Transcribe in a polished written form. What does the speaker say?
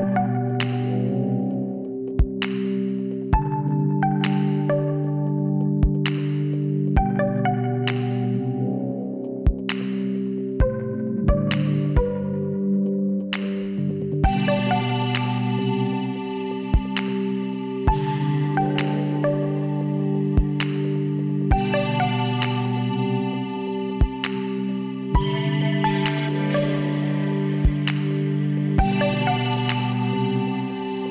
(no speech)